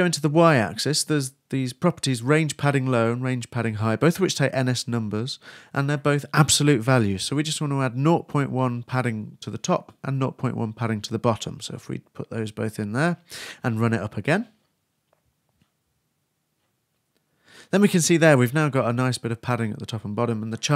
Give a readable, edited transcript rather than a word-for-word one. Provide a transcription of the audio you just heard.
Going to the y-axis, there's these properties range padding low and range padding high, both of which take NS numbers, and they're both absolute values. So we just want to add 0.1 padding to the top and 0.1 padding to the bottom. So if we put those both in there and run it up again, then we can see there we've now got a nice bit of padding at the top and bottom, and the chart